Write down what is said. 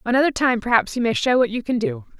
Another time, perhaps you may show what you can do.